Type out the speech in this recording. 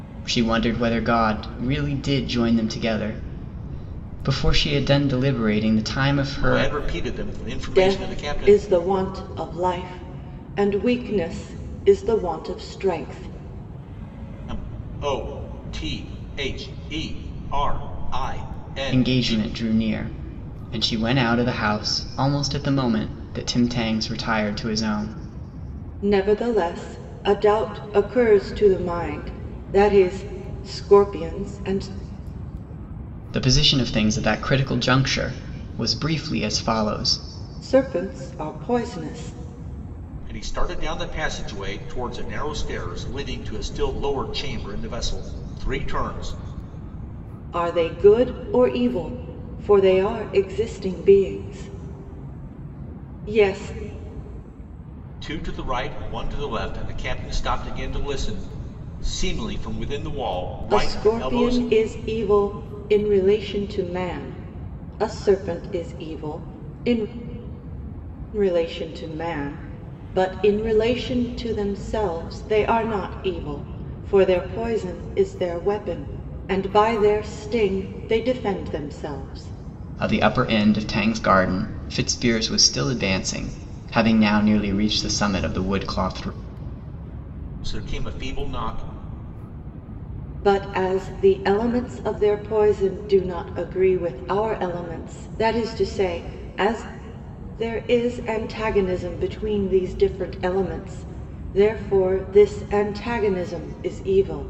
She wondered whether God really did join them together. Before she had done deliberating, the time of her... I had repeated them for the information of the captain. Death is the want of life, and weakness is the want of strength. O-T-H-E-R-I-N. Engagement drew near, and she went out of the house almost at the moment that Tim Tangs retired to his own. Nevertheless, a doubt occurs to the mind. That is, scorpions and... The position of things at that critical juncture was briefly as follows. Serpents are poisonous. And he started down the passageway towards the narrow stairs leading to a still lower chamber in the vessel. 3 turns. Are they good or evil? For they are existing beings. Yes. 2 to the right, 1 to the left, and the captain stopped again to listen. Seemingly from within the wall, right elbows... A scorpion is evil in relation to man. A serpent is evil in relation to man. But in relation to themselves, they are not evil, for their poison is their weapon, and by their sting they defend themselves. At the upper end of Tang's garden, Fitzpiers was still advancing, having now nearly reached the summit of the wood-clothed roof. So there came a feeble knock. But as the elements of their poison do not agree with our elements, that is to say, as there is antagonism between these different elements, therefore this antagonism is evil.